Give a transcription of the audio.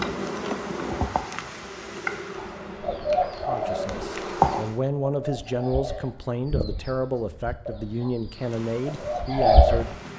consciousness, and when one of his generals complained of the terrible effect of the Union cannonade, he answered,